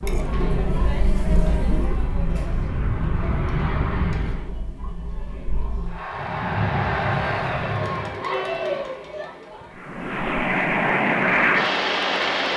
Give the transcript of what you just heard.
(no speech)